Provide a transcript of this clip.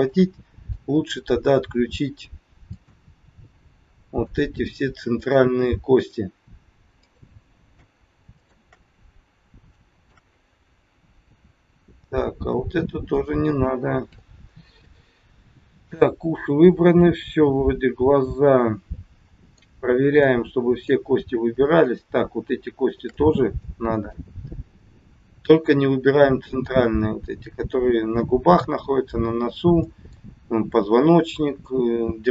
лучше тогда отключить вот эти все центральные кости. Так, а вот это тоже не надо. Так, уши выбраны, все вроде, глаза. Проверяем, чтобы все кости выбирались. Так, вот эти кости тоже надо. Только не выбираем центральные, вот эти, которые на губах находятся, на носу, позвоночник.